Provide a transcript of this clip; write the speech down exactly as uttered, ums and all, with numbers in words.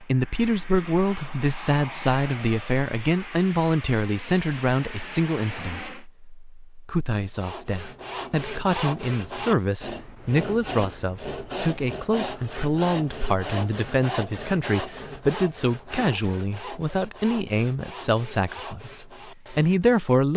In the Petersburg world, this sad side of the affair again involuntarily centered round a single incident. Kutaisov's death had caught him in the service. Nicholas Rostov took a close and prolonged part in the defense of his country, but did so casually, without any aim at self-sacrifice, and he therefore